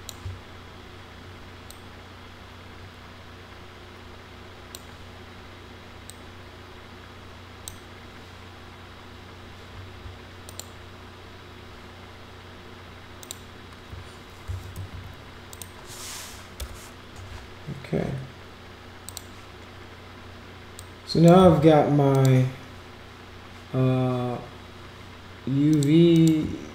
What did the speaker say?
Okay. So now I've got my UV